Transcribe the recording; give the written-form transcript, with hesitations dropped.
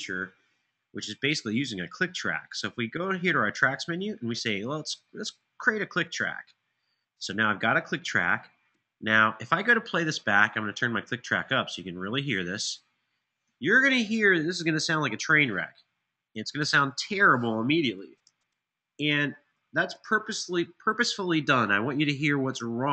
feature, which is basically using a click track. So if we go here to our tracks menu and we say, well, let's create a click track. So now I've got a click track. Now, if I go to play this back, I'm going to turn my click track up so you can really hear this. You're going to hear this is going to sound like a train wreck. It's going to sound terrible immediately. And that's purposefully done. I want you to hear what's wrong.